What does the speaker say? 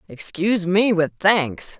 Excuse me with thanks.